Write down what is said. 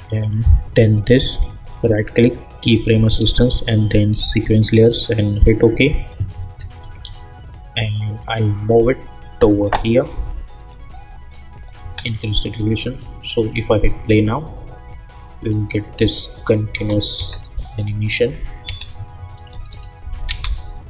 and then this, right click, keyframe assistance, and then sequence layers, and hit OK. And I move it over here, increase the resolution. So if I hit play now, we will get this continuous animation.